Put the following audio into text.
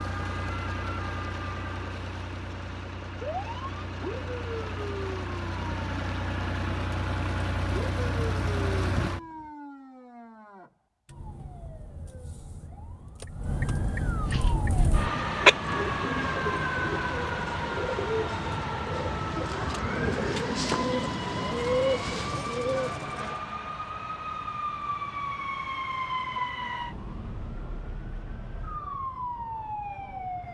(no speech)